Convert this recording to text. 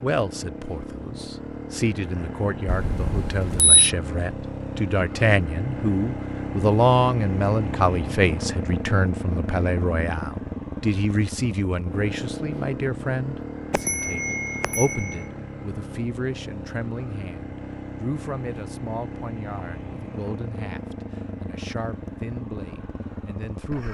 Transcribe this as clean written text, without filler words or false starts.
"Well," said Porthos, seated in the courtyard of the Hôtel de la Chevrette, to D'Artagnan, who, with a long and melancholy face, had returned from the Palais Royal. "Did he receive you ungraciously, my dear friend?" Table opened it with a feverish and trembling hand, drew from it a small poignard with a golden haft and a sharp, thin blade, and then threw her